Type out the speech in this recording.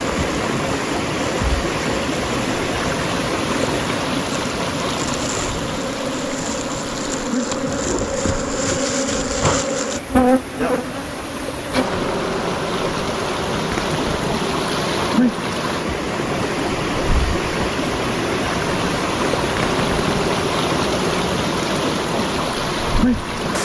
(no speech)